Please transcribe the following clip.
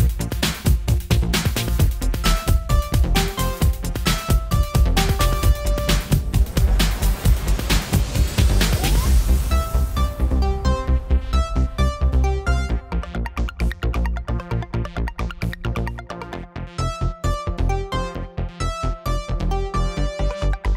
(no speech)